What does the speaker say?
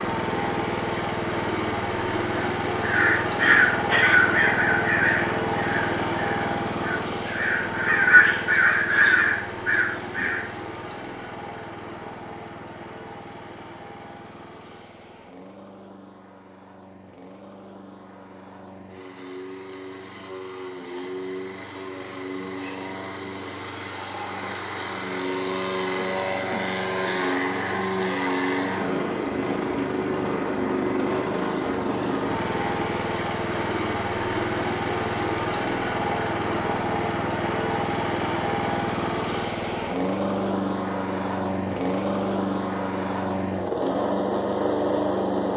(no speech)